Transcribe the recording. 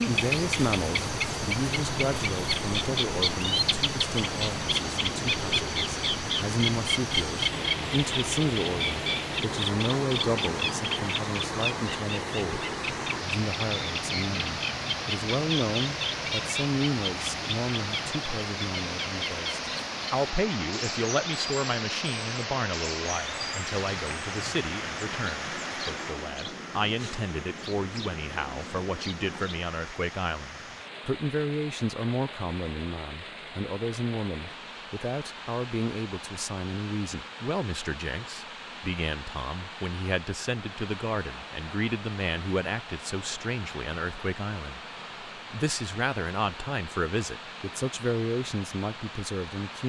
In various mammals, the uterus graduates from its other organs, two distinct orifices and two passages, as in the marsupials, into a single organ, which is in no way double except from having a slight internal fold, as in the higher apes and man. It is well known that some lemurs normally have two pairs of mammals on the breast. I'll pay you if you'll let me store my machine in the barn a little while, until I go to the city and return, spoke the lad. I intended it for you anyhow, for what you did for me on Earthquake Island. Certain variations are more common in man, and others in woman, without our being able to assign any reason. Well, Mr. Jenks, began Tom, when he had descended to the garden and greeted the man who had acted so strangely on Earthquake Island. This is rather an odd time for a visit. But such variations might be preserved in the